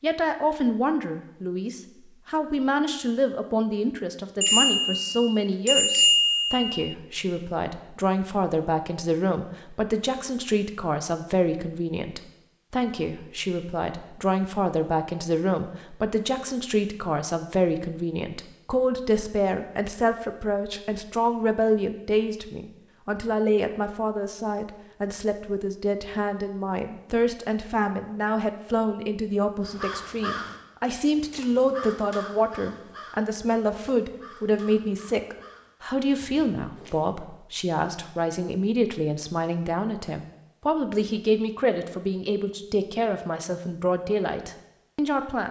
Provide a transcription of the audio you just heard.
Yet I often wonder, Louise, how we managed to live upon the interest of that money for so many years." "Thank you," she replied, drawing farther back into the room, "but the Jackson Street cars are very convenient." "Thank you," she replied, drawing farther back into the room, "but the Jackson Street cars are very convenient." Cold despair and self-reproach and strong rebellion dazed me, until I lay at my father's side and slept with his dead hand in mine. Thirst and famine now had flown into the opposite extreme. I seemed to loathe the thought of water, and the smell of food would have made me sick. "How do you feel now, Bob?" she asked, rising immediately and smiling down at him. Probably he gave me credit for being able to take care of myself in broad daylight. "Change our plan.